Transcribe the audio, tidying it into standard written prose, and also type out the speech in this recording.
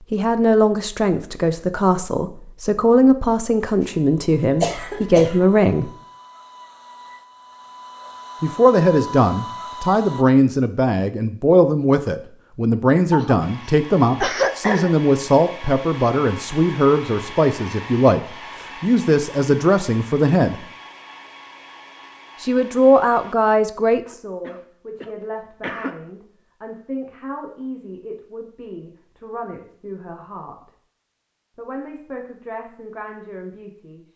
He had no longer strength to go to the castle, so calling a passing countryman to him, he gave him a ring. Before the head is done, tie the brains in a bag and boil them with it. When the brains are done, take them out, season them with salt, pepper, butter, and sweet herbs or spices if you like. Use this as a dressing for the head. She would draw out Guy's great sword, which he had left behind, and think how easy it would be to run it through her heart. But when they spoke of dress and grandeur and beauty,